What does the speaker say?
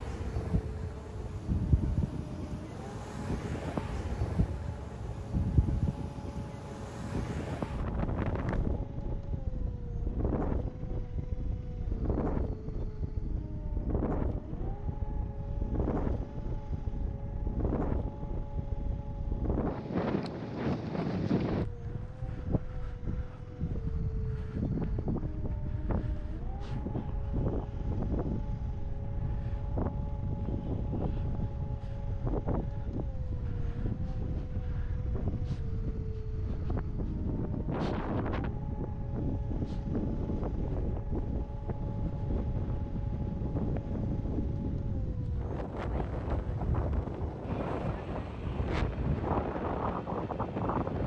(no speech)